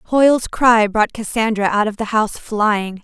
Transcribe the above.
Hoyle's cry brought Cassandra out of the house flying.